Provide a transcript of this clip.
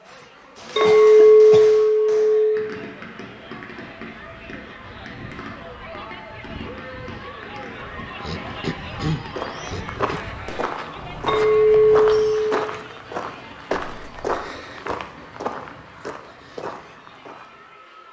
(no speech)